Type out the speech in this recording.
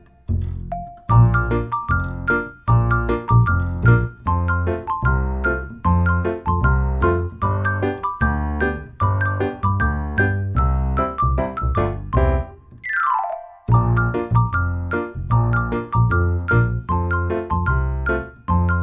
(no speech)